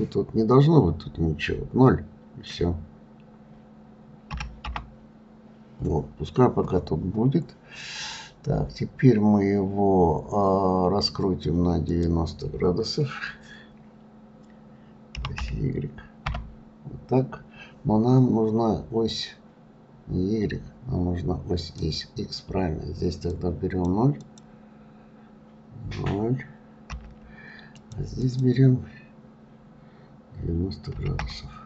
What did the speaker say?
Тут не должно быть тут ничего. 0. И все. Вот. Пускай пока тут будет. Так, теперь мы его раскрутим на 90 градусов. Ось Y. Вот так. Но нам нужна ось Y. Нам нужна ось X. Правильно. Здесь тогда берем 0. 0. А здесь берем 90 градусов.